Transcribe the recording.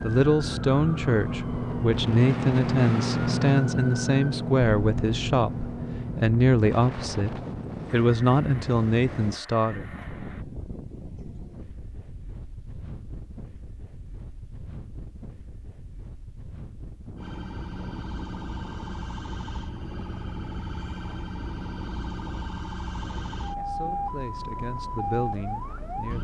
The little stone church which Nathan attends stands in the same square with his shop, and nearly opposite. It was not until Nathan's daughter so placed against the building near